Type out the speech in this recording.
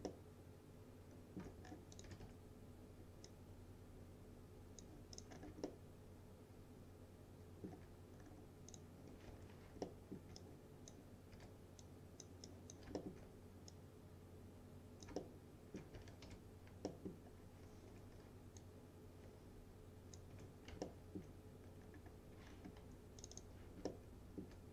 (no speech)